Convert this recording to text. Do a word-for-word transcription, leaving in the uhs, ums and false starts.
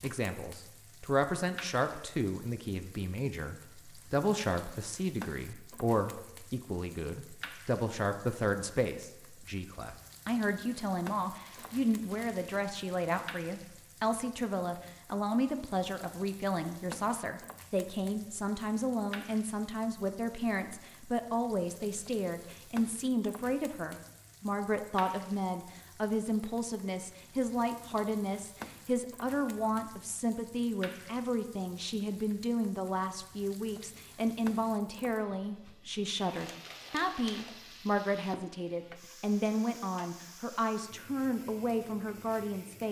Examples. To represent sharp two in the key of B major, double sharp the C degree, or, equally good, double sharp the third space, G clef. I heard you telling Ma you didn't wear the dress she laid out for you. Elsie Travilla, allow me the pleasure of refilling your saucer. They came, sometimes alone and sometimes with their parents, but always they stared and seemed afraid of her. Margaret thought of Meg, of his impulsiveness, his light-heartedness, his utter want of sympathy with everything she had been doing the last few weeks, and involuntarily she shuddered. Happy, Margaret hesitated, and then went on, her eyes turned away from her guardian's face.